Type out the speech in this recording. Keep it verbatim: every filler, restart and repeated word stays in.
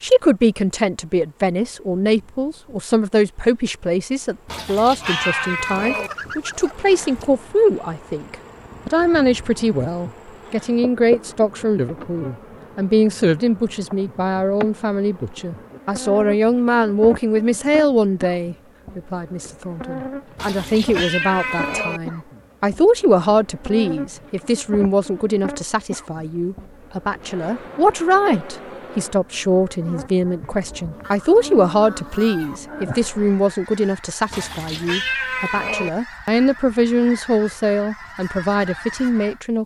She could be content to be at Venice or Naples or some of those popish places at the last interesting time, which took place in Corfu, I think. But I managed pretty well, getting in great stocks from Liverpool and being served in butcher's meat by our own family butcher. I saw a young man walking with Miss Hale one day, replied Mister Thornton, and I think it was about that time. I thought you were hard to please, if this room wasn't good enough to satisfy you. A bachelor? What right? He stopped short in his vehement question. I thought you were hard to please, if this room wasn't good enough to satisfy you. A bachelor? I am the provisions wholesale, and provide a fitting matron or